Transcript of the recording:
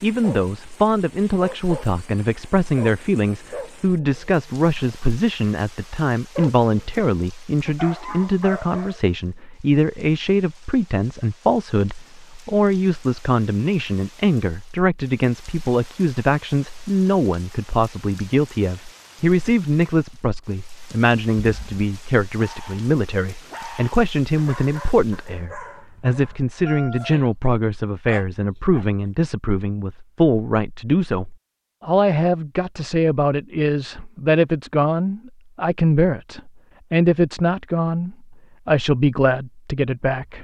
Even those fond of intellectual talk and of expressing their feelings, who discussed Russia's position at the time, involuntarily introduced into their conversation either a shade of pretense and falsehood, or useless condemnation and anger directed against people accused of actions no one could possibly be guilty of. He received Nicholas brusquely, imagining this to be characteristically military, and questioned him with an important air, as if considering the general progress of affairs and approving and disapproving with full right to do so. All I have got to say about it is that if it's gone, I can bear it, and if it's not gone, I shall be glad to get it back.